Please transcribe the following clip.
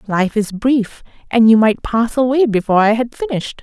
Life is brief, and you might pass away before I had finished.